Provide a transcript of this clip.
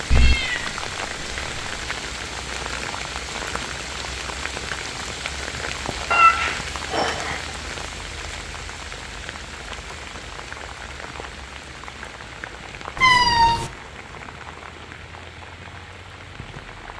(no speech)